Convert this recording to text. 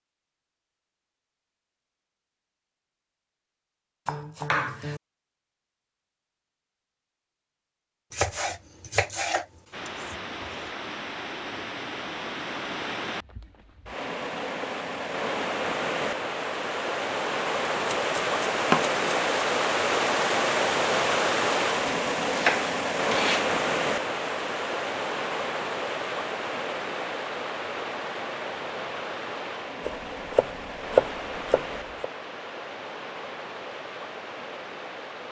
(no speech)